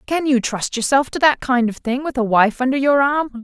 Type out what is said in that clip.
Can you trust yourself to that kind of thing with a wife under your arm?